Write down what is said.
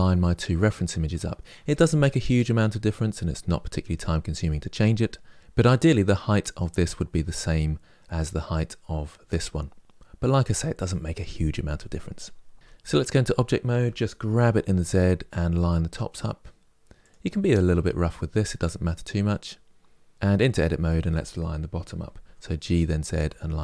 line my two reference images up. It doesn't make a huge amount of difference and it's not particularly time consuming to change it, but ideally the height of this would be the same as the height of this one. But like I say, it doesn't make a huge amount of difference. So let's go into object mode, just grab it in the Z and line the tops up. You can be a little bit rough with this, it doesn't matter too much. And into edit mode and let's line the bottom up. So G then Z and line